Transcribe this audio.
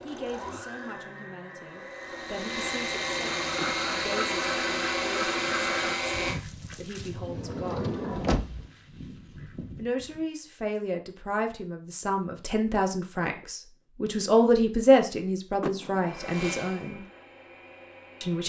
He gazes so much on humanity that he perceives itself. He gazes upon the creation to such an extent that he beholds God. The notary's failure deprived him of the sum of 10,000 francs, which was all that he possessed in his brother's right and his own, which